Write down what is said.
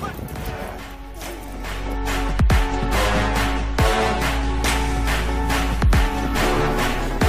(no speech)